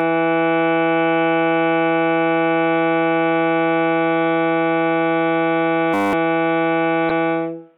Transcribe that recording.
(no speech)